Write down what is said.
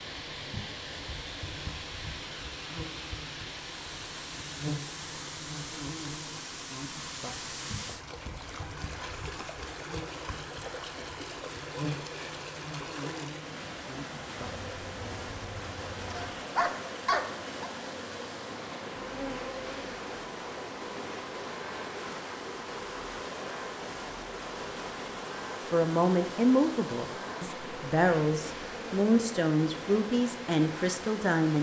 For a moment immovable. Beryls, moonstones, rubies, and crystal diamonds.